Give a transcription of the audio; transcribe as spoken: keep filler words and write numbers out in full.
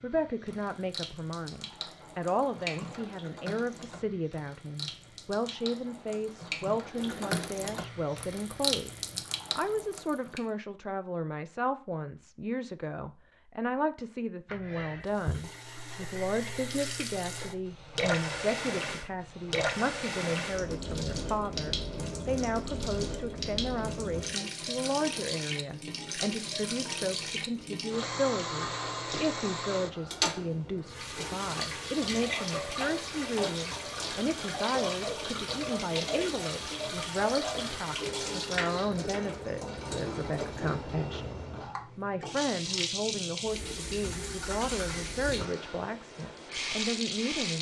Rebecca could not make up her mind. At all events, he had an air of the city about him. Well-shaven face, well-trimmed mustache, well-fitting clothes. I was a sort of commercial traveler myself once, years ago, and I like to see the thing well done. With large business sagacity and an executive capacity which must have been inherited from their father, they now propose to extend their operations to a larger area and distribute soap to contiguous villages, if these villages could be induced to survive. It is made from the purest ingredients, and if desired, could be eaten by an invalid with relish and profit, for our own benefit, said Rebecca confidentially. My friend, who is holding the horse to do, is the daughter of a very rich blacksmith, and doesn't need any